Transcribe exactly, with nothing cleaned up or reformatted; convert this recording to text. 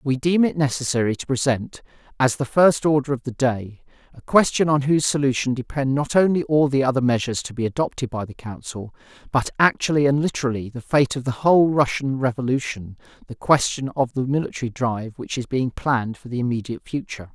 we deem it necessary to present, as the first order of the day, a question on whose solution depend not only all the other measures to be adopted by the Council, but actually and literally the fate of the whole Russian Revolution, the question of the military drive which is being planned for the immediate future.